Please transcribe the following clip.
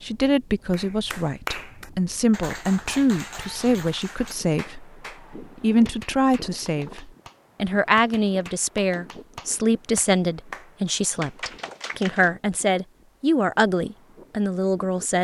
She did it because it was right, and simple and true to save where she could save, even to try to save. In her agony of despair, sleep descended, and she slept, kicking her and said, "You are ugly." And the little girl said,